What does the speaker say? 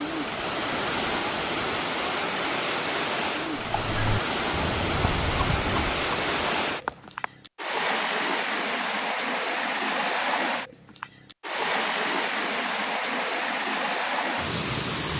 (no speech)